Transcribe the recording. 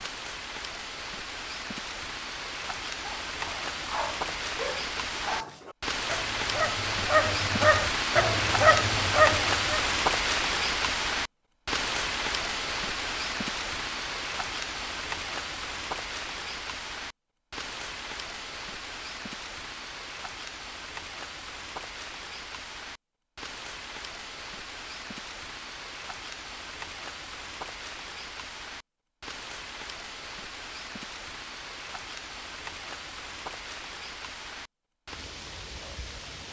(no speech)